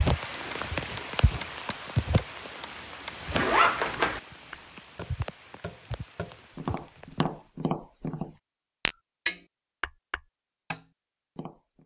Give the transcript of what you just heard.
(no speech)